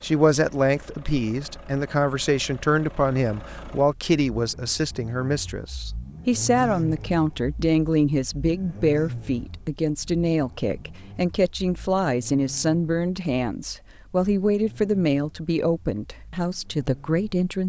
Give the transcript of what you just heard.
She was at length appeased, and the conversation turned upon him while Kitty was assisting her mistress. He sat on the counter, dangling his big bare feet against a nail keg and catching flies in his sunburned hands while he waited for the mail to be opened. House to the great entrance